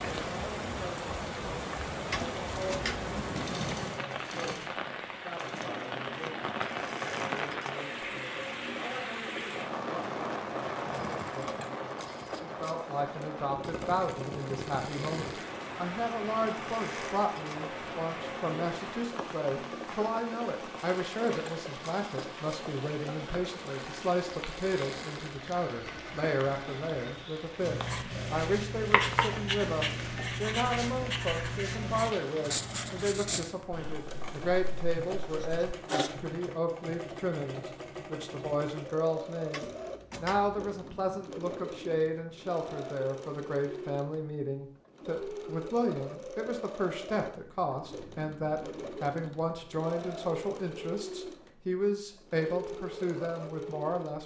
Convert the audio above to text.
Like an adopted Bowden in this happy moment. I had a large bunch brought me once from Massachusetts way. Till I know it. I was sure that Mrs. Blackett must be waiting impatiently to slice the potatoes into the chowder, layer after layer, with a fish. I wish they were sitting with us. They're not among folks they can bother with, and they look disappointed. The great tables were edged with pretty oak leaf trimmings, which the boys and girls made. Now there was a pleasant look of shade and shelter there for the great family meeting. With William, it was the first step that cost, and that, having once joined in social interests, he was able to pursue them with more or less